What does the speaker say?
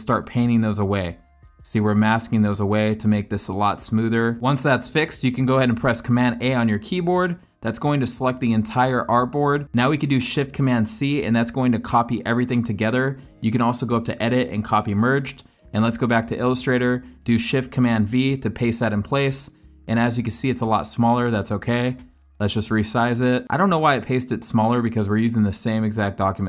start painting those away. See, we're masking those away to make this a lot smoother. Once that's fixed, you can go ahead and press Command A on your keyboard. That's going to select the entire artboard. Now we can do Shift Command C, and that's going to copy everything together. You can also go up to Edit and Copy Merged. And let's go back to Illustrator, do Shift Command V to paste that in place. And as you can see, it's a lot smaller. That's okay. Let's just resize it. I don't know why it pasted it smaller because we're using the same exact document